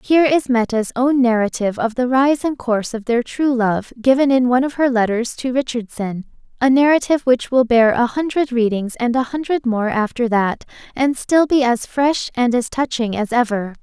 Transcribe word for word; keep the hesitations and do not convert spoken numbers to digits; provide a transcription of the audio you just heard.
Here is Meta's own narrative of the rise and course of their true love, given in one of her letters to Richardson, a narrative which will bear a hundred readings and a hundred more after that, and still be as fresh and as touching as ever.